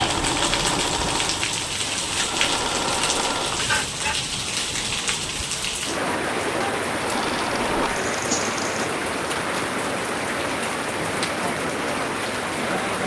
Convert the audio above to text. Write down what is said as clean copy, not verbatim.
(no speech)